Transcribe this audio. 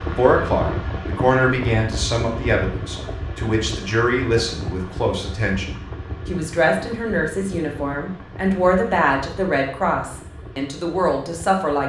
4 o'clock, the coroner began to sum up the evidence, to which the jury listened with close attention. She was dressed in her nurse's uniform and wore the badge of the Red Cross, into the world to suffer like